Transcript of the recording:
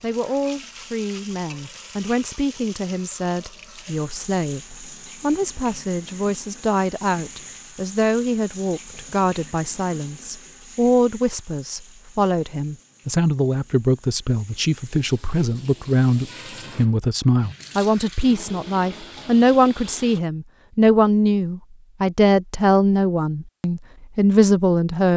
They were all free men, and when speaking to him said, "Your slave." On this passage voices died out, as though he had walked guarded by silence. Awed whispers followed him. The sound of the laughter broke the spell. The chief official present looked round him with a smile. I wanted peace, not life, and no one could see him. No one knew. I dared tell no one. Invisible and heard.